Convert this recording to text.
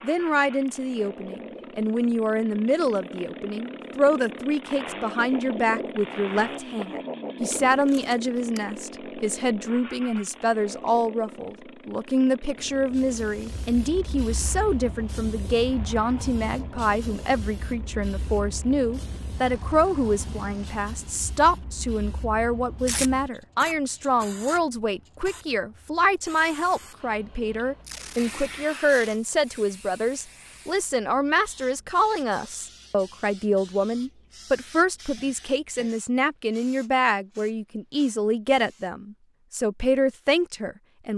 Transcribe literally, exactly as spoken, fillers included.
Then ride into the opening, and when you are in the middle of the opening, throw the three cakes behind your back with your left hand." He sat on the edge of his nest, his head drooping and his feathers all ruffled, looking the picture of misery. Indeed, he was so different from the gay, jaunty magpie whom every creature in the forest knew, that a crow who was flying past stopped to inquire what was the matter. "Ironstrong, World's Weight, Quick Ear, fly to my help!" cried Peter. Then Quick Ear heard and said to his brothers, "Listen, our master is calling us." "Oh," cried the old woman, "but first put these cakes and this napkin in your bag where you can easily get at them." So Peter thanked her and